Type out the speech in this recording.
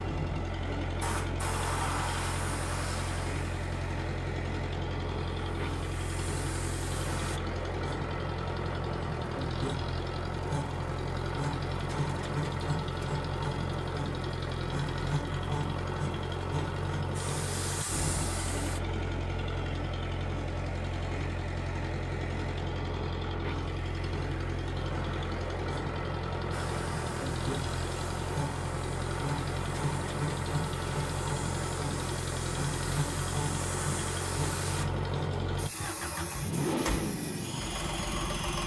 (no speech)